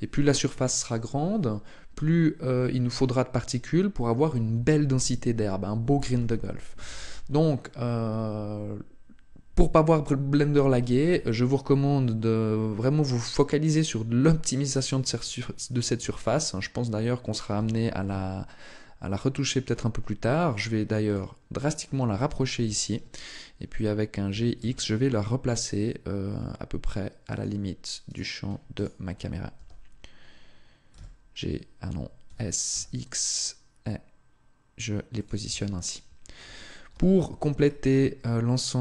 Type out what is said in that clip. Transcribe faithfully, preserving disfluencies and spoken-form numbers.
Et plus la surface sera grande, plus euh, il nous faudra de particules pour avoir une belle densité d'herbe, un beau green de golf. Donc, euh, pour pas voir Blender laguer, je vous recommande de vraiment vous focaliser sur l'optimisation de, de cette surface. Je pense d'ailleurs qu'on sera amené à la, à la retoucher peut-être un peu plus tard. Je vais d'ailleurs drastiquement la rapprocher ici. Et puis avec un G X, je vais la replacer euh, à peu près à la limite du champ de ma caméra. G, ah non, S, X, et je les positionne ainsi. Pour compléter euh, l'ensemble